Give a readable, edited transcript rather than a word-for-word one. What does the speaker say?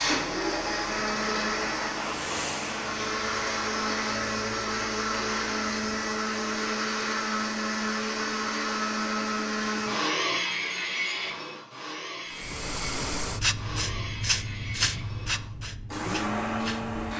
(no speech)